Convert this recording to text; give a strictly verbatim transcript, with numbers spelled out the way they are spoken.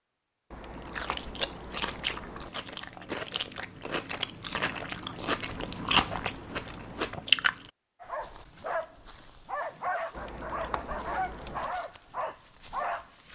(no speech)